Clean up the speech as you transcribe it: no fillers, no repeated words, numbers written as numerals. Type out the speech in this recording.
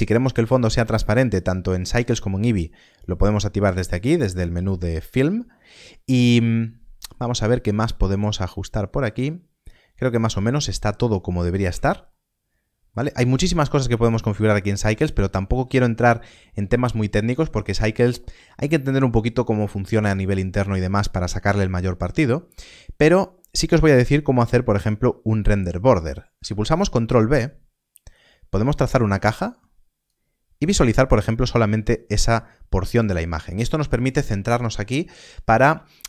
Si queremos que el fondo sea transparente tanto en Cycles como en Eevee, lo podemos activar desde aquí, desde el menú de Film. Y vamos a ver qué más podemos ajustar por aquí. Creo que más o menos está todo como debería estar. ¿Vale? Hay muchísimas cosas que podemos configurar aquí en Cycles, pero tampoco quiero entrar en temas muy técnicos porque Cycles hay que entender un poquito cómo funciona a nivel interno y demás para sacarle el mayor partido. Pero sí que os voy a decir cómo hacer, por ejemplo, un render border. Si pulsamos Control B, podemos trazar una caja y visualizar, por ejemplo, solamente esa porción de la imagen. Y esto nos permite centrarnos aquí para